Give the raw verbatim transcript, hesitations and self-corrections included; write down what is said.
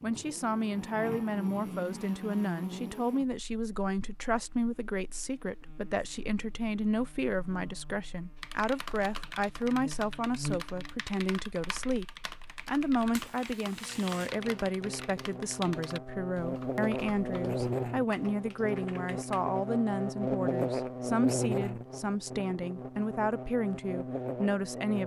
When she saw me entirely metamorphosed into a nun, she told me that she was going to trust me with a great secret, but that she entertained no fear of my discretion. Out of breath, I threw myself on a sofa, pretending to go to sleep. And the moment I began to snore, everybody respected the slumbers of Pierrot. Mary Andrews. I went near the grating where I saw all the nuns and boarders, some seated, some standing, and without appearing to notice any of